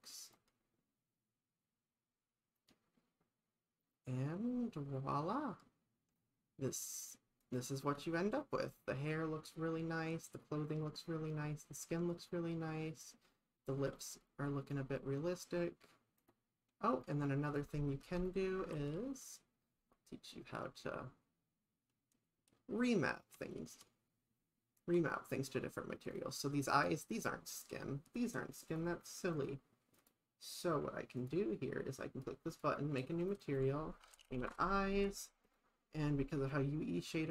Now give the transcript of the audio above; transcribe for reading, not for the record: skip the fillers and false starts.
And voila! This is what you end up with. The hair looks really nice, the clothing looks really nice, the skin looks really nice, the lips are looking a bit realistic. Oh, and then another thing you can do is teach you how to remap things to different materials. So these eyes, these aren't skin, that's silly. So what I can do here is I can click this button, make a new material, name it eyes, and because of how UE shader